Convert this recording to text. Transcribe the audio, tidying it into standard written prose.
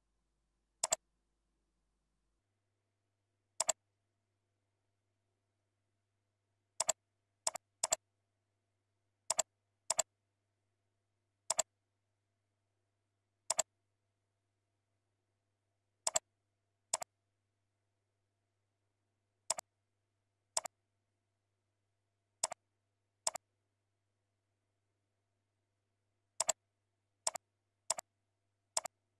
(no speech)